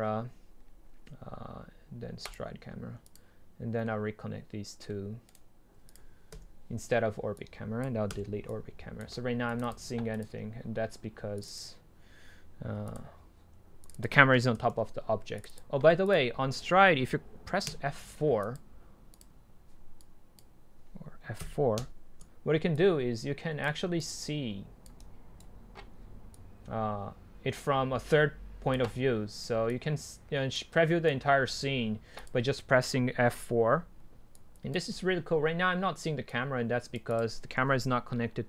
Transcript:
then stride camera, and then I'll reconnect these two instead of orbit camera, and I'll delete orbit camera. So right now I'm not seeing anything, and that's because the camera is on top of the object. Oh, by the way, on stride, if you press F4 or F4, what you can do is you can actually see it from a third point of view. So you can preview the entire scene by just pressing F4. And this is really cool. Right now I'm not seeing the camera, and that's because the camera is not connected